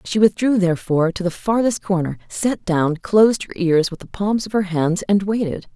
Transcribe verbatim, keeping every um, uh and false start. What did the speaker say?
She withdrew, therefore, to the farthest corner, sat down, closed her ears with the palms of her hands, and waited.